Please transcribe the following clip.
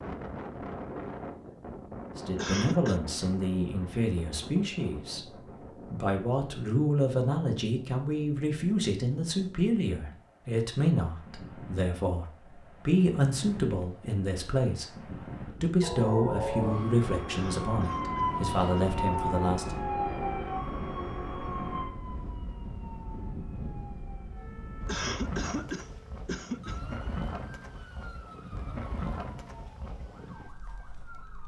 Is the benevolence in the inferior species? By what rule of analogy can we refuse it in the superior? It may not, therefore, be unsuitable in this place to bestow a few reflections upon it. His father left him for the last.